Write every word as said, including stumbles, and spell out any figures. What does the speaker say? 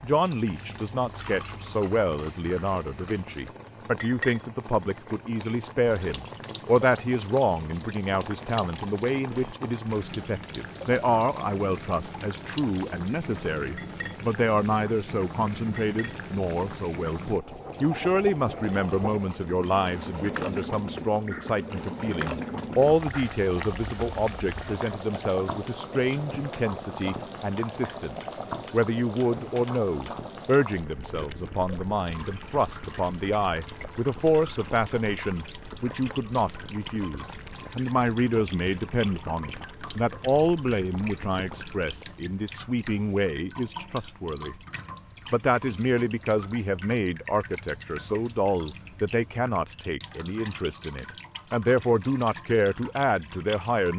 John Leech does not sketch so well as Leonardo da Vinci, but do you think that the public could easily spare him, or that he is wrong in bringing out his talent in the way in which it is most effective? They are, I well trust, as true and necessary, but they are neither so concentrated nor so well put. You surely must remember moments of your lives in which, under some strong excitement of feeling, all the details of visible objects presented themselves with a strange intensity and insistence, whether you would or no, urging themselves upon the mind and thrust upon the eye with a force of fascination which you could not refuse. And my readers may depend upon it, that all blame which I express in this sweeping way is trustworthy. But that is merely because we have made architecture so dull that they cannot take any interest in it, and therefore do not care to add to their higher